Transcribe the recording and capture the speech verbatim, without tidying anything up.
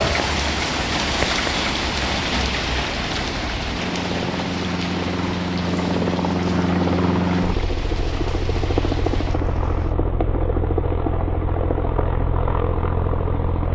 (no speech)